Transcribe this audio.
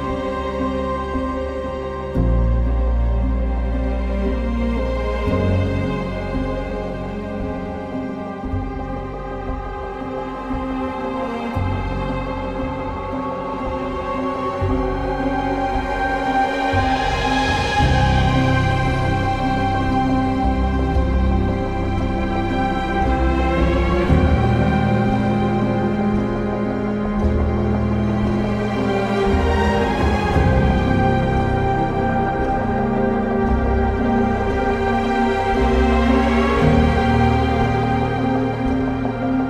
(no speech)